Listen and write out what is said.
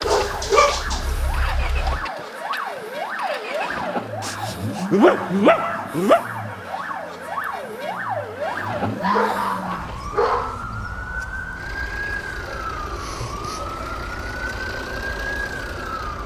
(no speech)